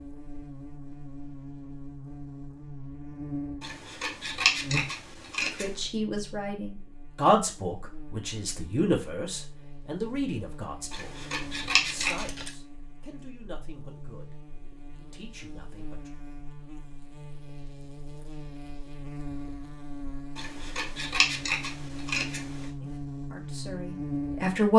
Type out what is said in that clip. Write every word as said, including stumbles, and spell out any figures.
Which he was writing. God's book, which is the universe, and the reading of God's book. Science can do you nothing but good, teach you nothing but truth. Sorry. After what?